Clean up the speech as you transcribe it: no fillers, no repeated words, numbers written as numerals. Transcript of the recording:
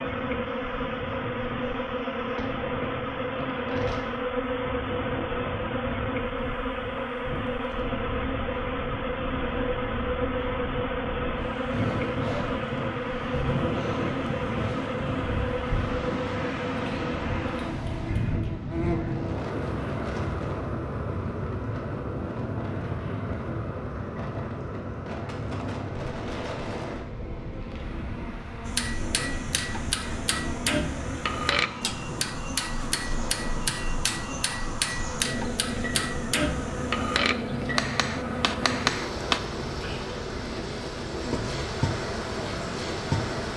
(no speech)